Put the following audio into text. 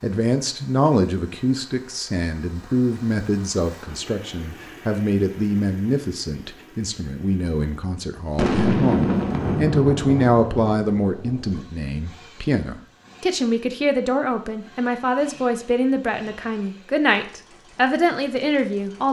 Advanced knowledge of acoustics and improved methods of construction have made it the magnificent instrument we know in concert hall and home, and to which we now apply the more intimate name, piano. Kitchen, we could hear the door open, and my father's voice bidding the Breton a kindly good night. Evidently the interview,